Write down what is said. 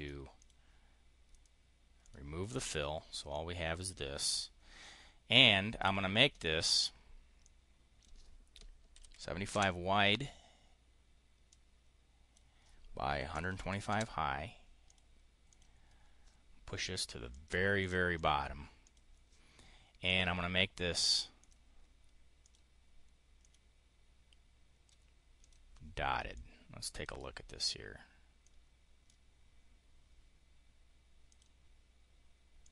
to remove the fill, so all we have is this, and I'm going to make this 75 wide by 125 high. Push this to the very, very bottom, and I'm going to make this dotted. Let's take a look at this here.